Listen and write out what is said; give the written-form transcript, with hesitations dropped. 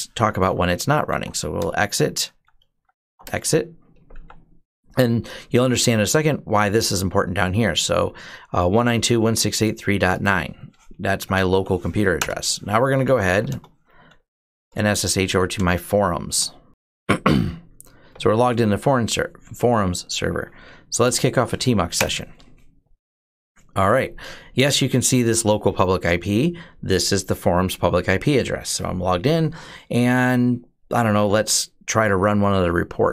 talk about when it's not running. So we'll exit. And you'll understand in a second why this is important down here. So 192.168.3.9, that's my local computer address. Now we're going to go ahead and SSH over to my forums. So we're logged in the forums server. So let's kick off a tmux session. All right. Yes, you can see this local public IP. This is the forum's public IP address. So I'm logged in, and I don't know, let's try to run one of the reports.